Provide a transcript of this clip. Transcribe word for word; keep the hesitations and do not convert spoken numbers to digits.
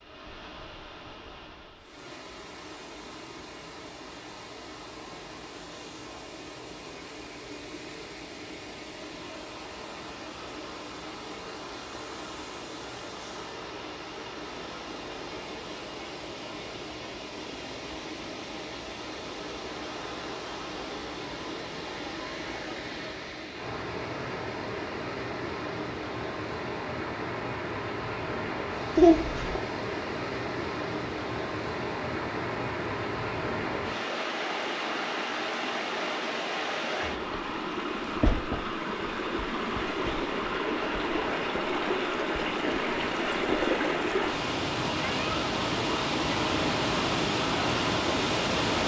(no speech)